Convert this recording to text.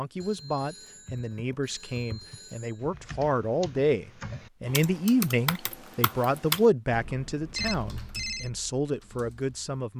donkey was bought, and the neighbors came, and they worked hard all day. And in the evening, they brought the wood back into the town and sold it for a good sum of money.